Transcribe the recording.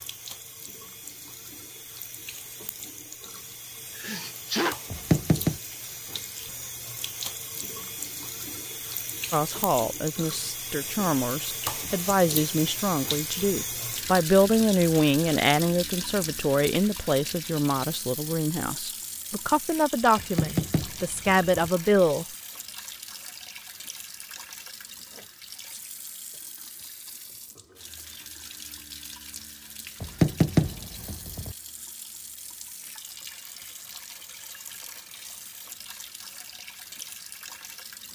Cross Hall, as Mr. Chalmers advises me strongly to do, by building a new wing and adding a conservatory in the place of your modest little greenhouse. The coffin of a document, the scabbard of a bill.